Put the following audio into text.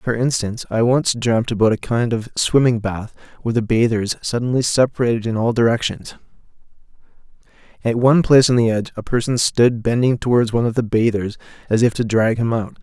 For instance, I once dreamt about a kind of swimming bath where the bathers suddenly separated in all directions. At one place on the edge, a person stood bending towards one of the bathers as if to drag him out.